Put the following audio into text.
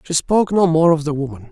She spoke no more of the woman.